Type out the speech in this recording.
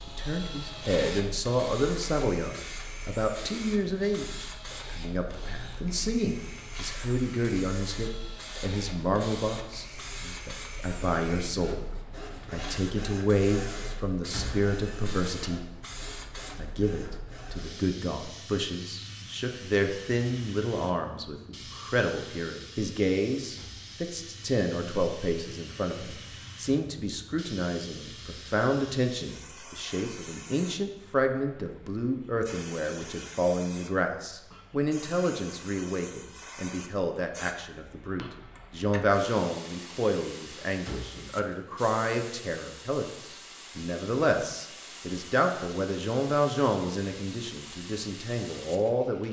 turned his head and saw a little Savoyard, about 2 years of age, coming up the path and singing, his hurdy-gurdy on his hip, and his marble-box on his back. I buy your soul. I take it away from the spirit of perversity. I give it to the good God. Bushes shook their thin little arms with incredible fury. His gaze, fixed 10 or 12 paces in front of him, seemed to be scrutinizing with profound attention the shape of an ancient fragment of blue earthenware which had fallen in the grass. When intelligence reawakened and beheld that action of the brute, Jean Valjean recoiled with anguish and uttered a cry of terror. Intelligence. Nevertheless, it is doubtful whether Jean Valjean was in a condition to disentangle all that we